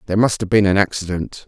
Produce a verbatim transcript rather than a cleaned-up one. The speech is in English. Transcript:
There must have been an accident.